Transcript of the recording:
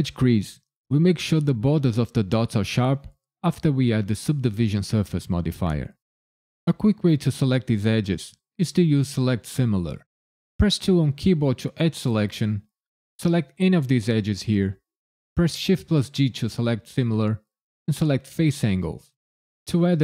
edge crease. We make sure the borders of the dots are sharp after we add the subdivision surface modifier. A quick way to select these edges is to use Select Similar. Press 2 on keyboard to edge selection, select any of these edges here, press Shift+G to select Similar, and select Face Angles. To add